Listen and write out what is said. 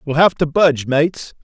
We'll have to budge, mates.